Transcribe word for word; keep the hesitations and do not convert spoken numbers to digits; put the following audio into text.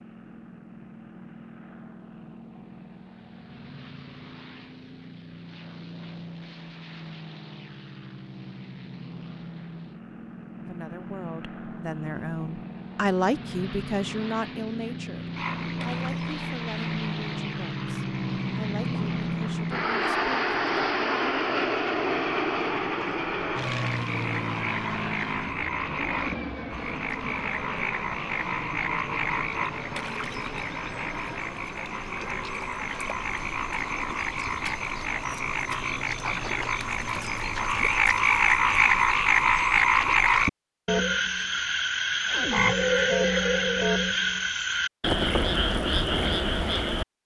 Another world than their own. I like you because you're not ill-natured. I like you for letting me read your books. I like you because you don't expect.